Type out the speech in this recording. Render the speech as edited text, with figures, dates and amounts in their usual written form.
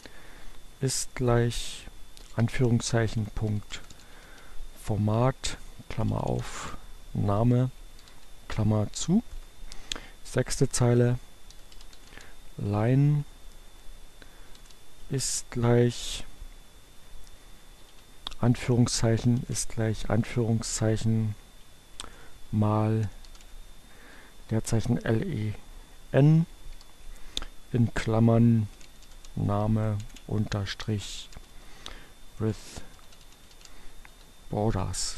ist gleich Anführungszeichen Punkt Format, Klammer auf, Name, Klammer zu. 6. Zeile, Line ist gleich Anführungszeichen mal Leerzeichen LEN in Klammern Name unterstrich with Borders.